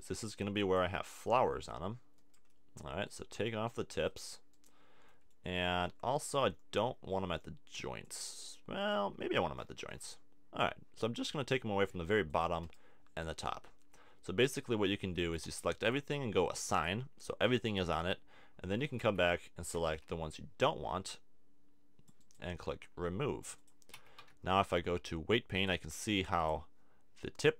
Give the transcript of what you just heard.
this is going to be where I have flowers on them. Alright, so take off the tips. And also I don't want them at the joints. Well, maybe I want them at the joints. Alright, so I'm just going to take them away from the very bottom and the top. So basically what you can do is you select everything and go assign, so everything is on it, and then you can come back and select the ones you don't want and click remove. Now if I go to weight pane, I can see how the tip